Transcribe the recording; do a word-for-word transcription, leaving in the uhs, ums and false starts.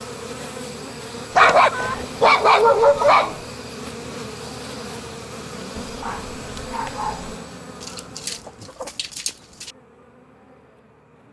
(no speech)